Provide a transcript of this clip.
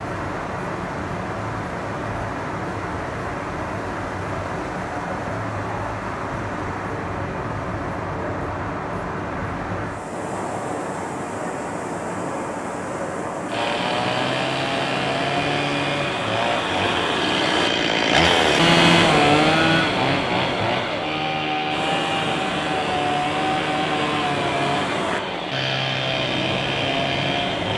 (no speech)